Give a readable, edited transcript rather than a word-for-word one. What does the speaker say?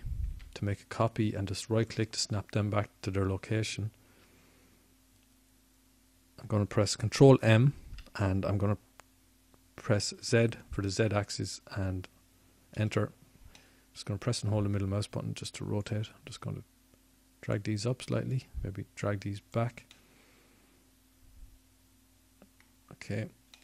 to make a copy and just right click to snap them back to their location. I'm going to press Control M and I'm going to press Z for the Z axis and enter. Just going to press and hold the middle mouse button just to rotate. I'm just going to drag these up slightly, maybe drag these back. Okay,